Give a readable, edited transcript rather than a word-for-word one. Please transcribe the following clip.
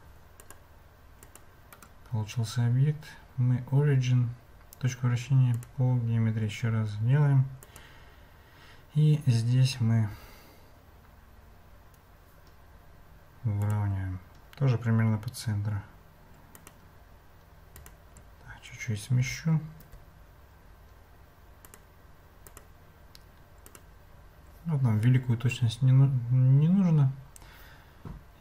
Получился объект. Мы origin, точку вращения по геометрии еще раз делаем. И здесь мы выравниваем. Тоже примерно по центру. Чуть-чуть смещу. Вот нам великую точность не нужно.